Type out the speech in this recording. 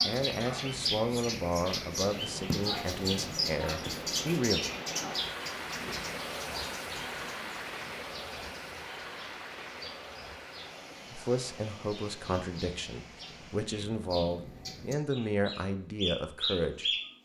and as he swung on the bar above the sickening emptiness of air, he realized. Lifeless and hopeless contradiction, which is involved in the mere idea of courage.